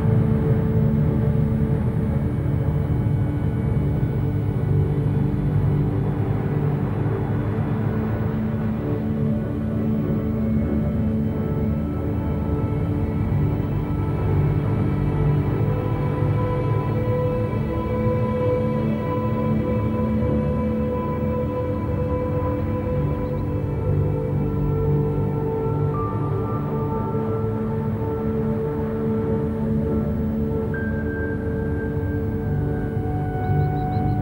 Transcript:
(no speech)